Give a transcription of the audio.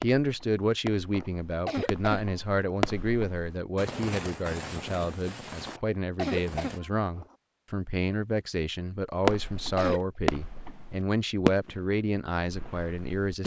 He understood what she was weeping about, but could not in his heart at once agree with her that what he had regarded from childhood as quite an everyday event was wrong, from pain or vexation, but always from sorrow or pity, and when she wept, her radiant eyes acquired an irresistible